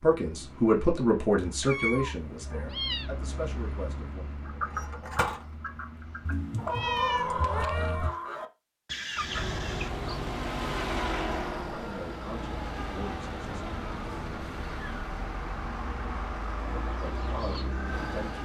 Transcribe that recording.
Perkins, who had put the report in circulation, was there, at the special request of one.